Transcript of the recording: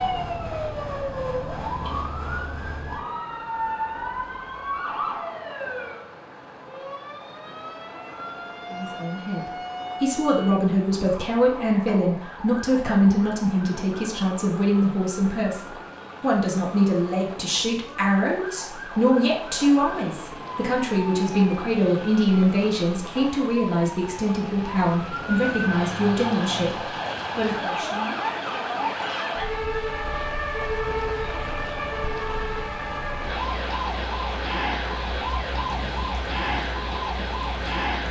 His own head. He swore that Robin Hood was both coward and villain, not to have come into Nottingham to take his chance of winning the horse and purse. One does not need a leg to shoot arrows, nor yet 2 eyes. The country, which has been the cradle of Indian invasions, came to realize the extent of your power and recognized your generalship. Both Russian